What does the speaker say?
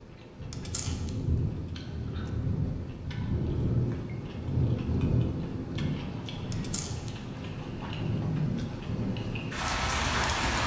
(no speech)